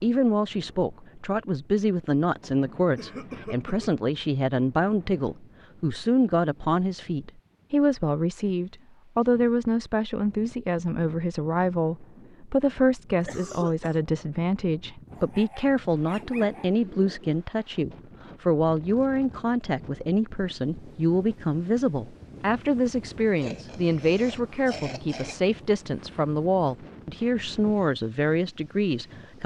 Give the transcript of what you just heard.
Even while she spoke, Trot was busy with the knots in the cords, and presently she had unbound Tiggle, who soon got upon his feet. He was well received, although there was no special enthusiasm over his arrival, but the first guest is always at a disadvantage. But be careful not to let any Blueskin touch you, for while you are in contact with any person, you will become visible. After this experience, the invaders were careful to keep a safe distance from the wall, and hear snores of various degrees